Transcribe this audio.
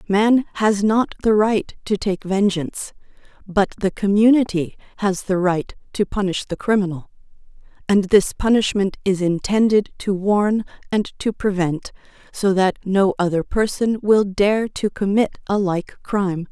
Man has not the right to take vengeance, but the community has the right to punish the criminal. And this punishment is intended to warn and to prevent, so that no other person will dare to commit a like crime.